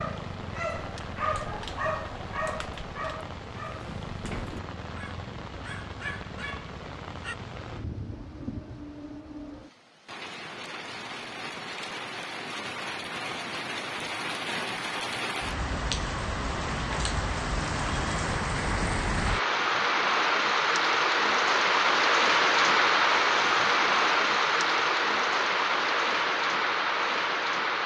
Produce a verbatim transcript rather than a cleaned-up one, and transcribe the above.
(no speech)